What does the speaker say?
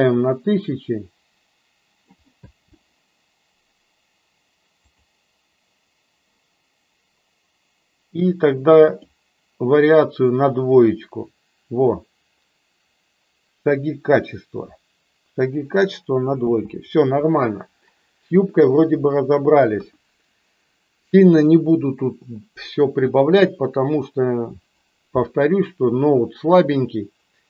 на 1000. И тогда вариацию на двоечку. Во. Шаги качества. Шаги качества на двойке. Все нормально. С юбкой вроде бы разобрались. Сильно не буду тут все прибавлять, потому что повторюсь, что ноут слабенький.